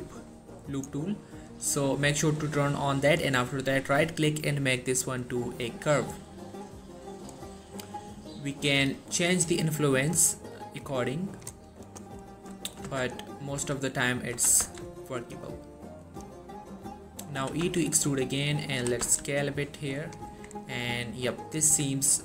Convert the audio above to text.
loop tool. So make sure to turn on that, and after that right click and make this one to a curve. We can change the influence according, but most of the time it's workable. Now E to extrude again, and let's scale a bit here, and yep, this seems